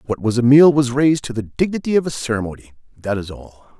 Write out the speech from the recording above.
What was a meal was raised to the dignity of a ceremony. That is all.